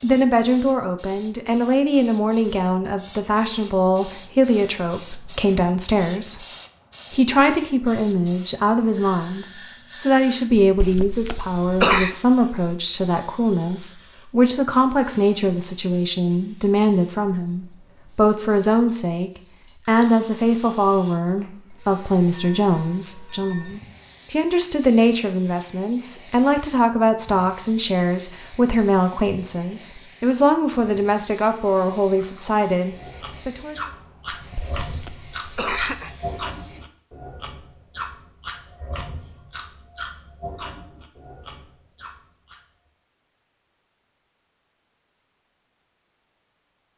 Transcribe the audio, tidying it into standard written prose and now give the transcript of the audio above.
Then a bedroom door opened, and a lady in a morning gown of the fashionable heliotrope came downstairs. He tried to keep her image out of his mind, so that he should be able to use its powers with some approach to that coolness which the complex nature of the situation demanded from him, both for his own sake and as the faithful follower of plain Mr. Jones, gentleman. She understood the nature of investments, and liked to talk about stocks and shares with her male acquaintances. It was long before the domestic uproar wholly subsided, but towards